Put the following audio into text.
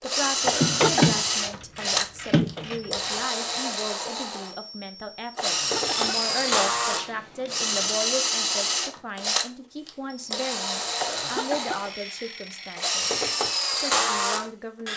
The process of readjustment and the accepted theory of life involves a degree of mental effort, a more or less protracted and laborious effort to find and to keep one's bearings under the altered circumstances.